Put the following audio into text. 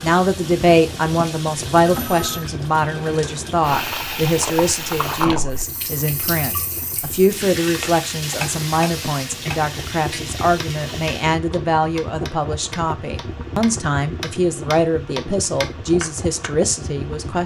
Now that the debate on one of the most vital questions of modern religious thought, the historicity of Jesus, is in print, a few further reflections on some minor points in Dr. Crapsey's argument may add to the value of the published copy. In John's time, if he is the writer of the epistle, Jesus' historicity was questioned.